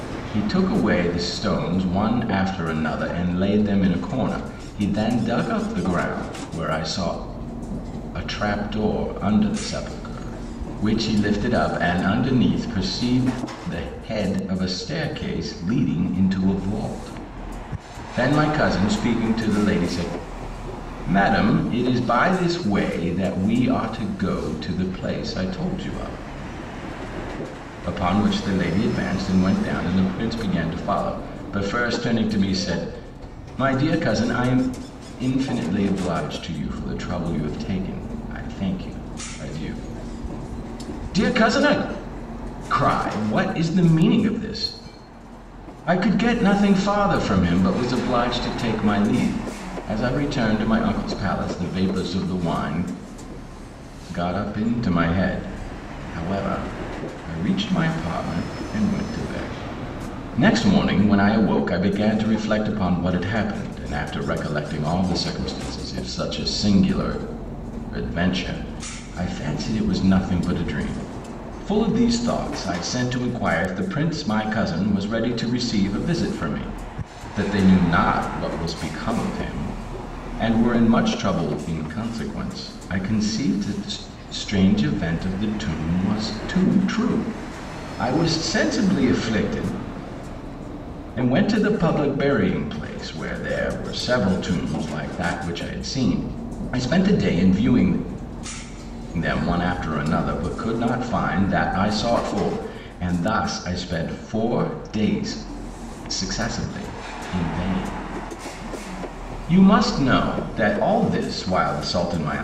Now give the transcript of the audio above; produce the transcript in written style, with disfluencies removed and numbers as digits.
He took away the stones one after another and laid them in a corner. He then dug up the ground, where I saw a trap door under the sepulchre, which he lifted up, and underneath perceived the head of a staircase leading into a vault. Then my cousin, speaking to the lady, said, "Madam, it is by this way that we are to go to the place I told you of." Upon which the lady advanced and went down, and the prince began to follow. But first, turning to me, said, "My dear cousin, I am infinitely obliged to you for the trouble you have taken. I thank you. Adieu." "Dear cousin," I cried, "what is the meaning of this?" I could get nothing farther from him, but was obliged to take my leave. As I returned to my uncle's palace, the vapors of the wine got up into my head. However, I reached my apartment and went to bed. Next morning, when I awoke, I began to reflect upon what had happened, and after recollecting all the circumstances of such a singular adventure, I fancied it was nothing but a dream. Full of these thoughts, I sent to inquire if the prince, my cousin, was ready to receive a visit from me, that they knew not what was become of him, and were in much trouble in consequence. I conceived that the strange event of the tomb was too true. I was sensibly afflicted, and went to the public burying place, where there were several tombs like that which I had seen. I spent the day in viewing them one after another, but could not find that I sought for, and thus I spent 4 days successively in vain. You must know that all this while the Sultan, my